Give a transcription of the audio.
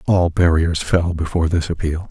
All barriers fell before this appeal.